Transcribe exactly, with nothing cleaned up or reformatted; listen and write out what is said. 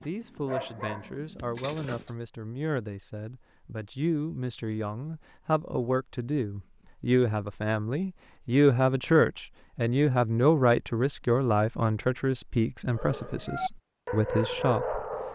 These foolish adventures are well enough for Mister Muir, they said, but you, Mister Young, have a work to do. You have a family, you have a church, and you have no right to risk your life on treacherous peaks and precipices with his shop.